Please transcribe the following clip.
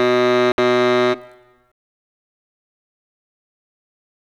(no speech)